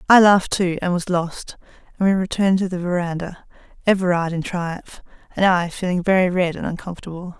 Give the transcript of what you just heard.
I laughed too, and was lost, and we returned to the veranda, Everard in triumph, and I feeling very red and uncomfortable.